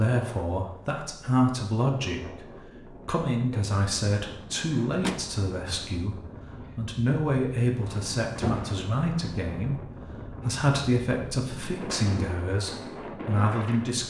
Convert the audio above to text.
Therefore, that art of logic, coming, as I said, too late to the rescue, and no way able to set matters right again, has had the effect of fixing errors rather than discovering